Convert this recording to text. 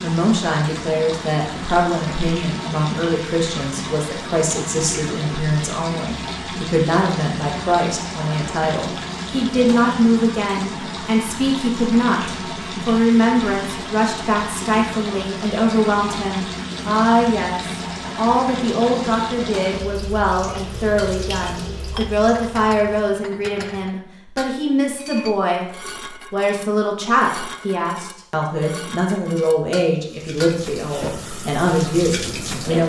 Monshine declared that the prevalent opinion among early Christians was that Christ existed in appearance only. He could not have meant by Christ only a title. He did not move again, and speak he could not, for remembrance rushed back stiflingly and overwhelmed him. Ah, yes, all that the old doctor did was well and thoroughly done. The girl at the fire rose and greeted him, but he missed the boy. "Where's the little chap?" he asked. Childhood, nothing of his old age, if he lived to be old, and of his youth.